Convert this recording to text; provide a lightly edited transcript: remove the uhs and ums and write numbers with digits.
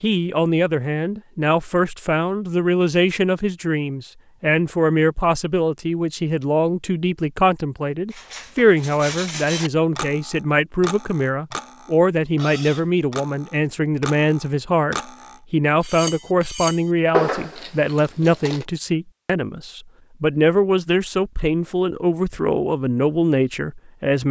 He, on the other hand, now first found the realization of his dreams, and for a mere possibility which he had long too deeply contemplated, fearing, however, that in his own case it might prove a chimera, or that he might never meet a woman answering the demands of his heart, he now found a corresponding reality that left nothing to seek animus. But never was there so painful an overthrow of a noble nature as